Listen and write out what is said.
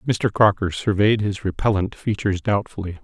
Mr. Crocker surveyed his repellent features doubtfully.